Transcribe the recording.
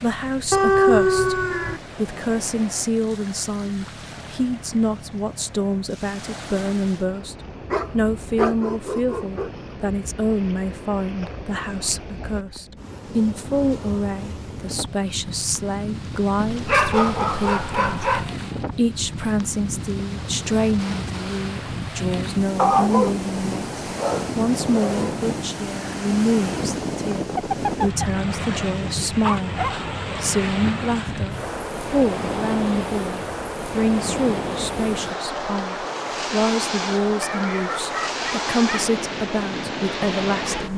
The house accursed, with cursing sealed and signed, heeds not what storms about it burn and burst, no fear more fearful than its own may find the house accursed. In full array the spacious sleigh glides through the pillared gate, each prancing steed, straining to lead, draws no unwilling mate. Once more good cheer removes the tear, returns the joyous smile. Soon laughter, all round the board, rings through the spacious hall. Rise the walls and roofs, that compass it about with everlasting